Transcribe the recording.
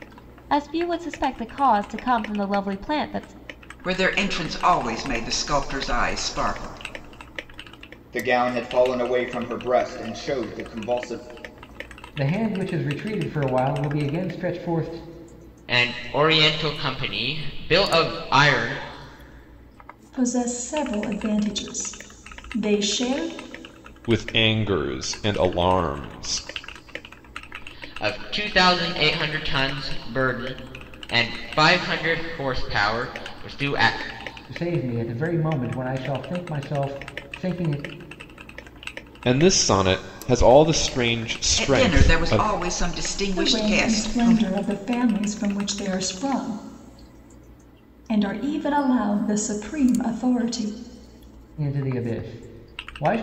As few would suspect the cause to come from the lovely plant that's... Where their entrance always made the sculptor's eyes sparkle. The gown had fallen away from her breast and showed the convulsive... The hand which has retreated for a while will be again stretched forth. An Oriental company, built of iron, possess several advantages. They share with angers and alarms of 2,800 tons burden and 500 horsepower, which do act to save me at the very moment when I shall think myself thinking it. And this sonnet has all the strange strength. At dinner there was always some distinguished guest. The splendor of the families from which they are sprung, and are even allowed the supreme authority. Into the abyss.